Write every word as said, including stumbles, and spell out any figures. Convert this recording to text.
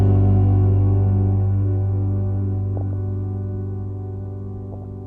(no speech)